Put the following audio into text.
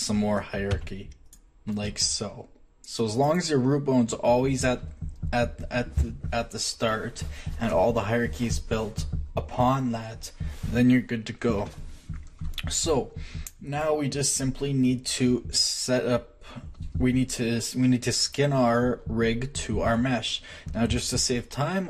some more hierarchy, like so. So as long as your root bone's always at the start and all the hierarchy is built upon that, then you're good to go. So now we just simply need to set up. We need to skin our rig to our mesh. Now, just to save time,